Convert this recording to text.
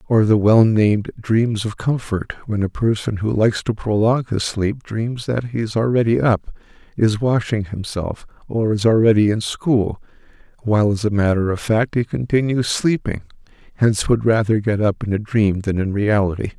or the well-named dreams of comfort, when a person who likes to prolong his sleep dreams that he's already up, is washing himself, or is already in school, while as a matter of fact he continues sleeping, hence would rather get up in a dream than in reality.